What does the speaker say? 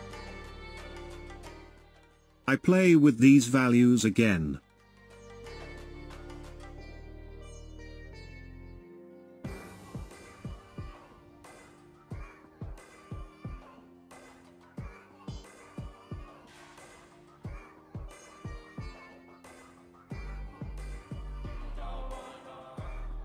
I play with these values again.